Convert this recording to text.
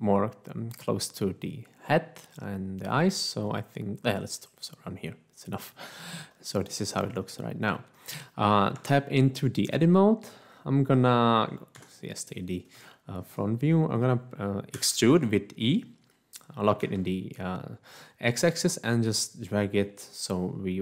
more close to the head and the eyes. So I think, let's do this around here. It's enough. So this is how it looks right now. Tap into the edit mode. I'm gonna stay the front view. I'm gonna extrude with E. I'll lock it in the x-axis and just drag it so we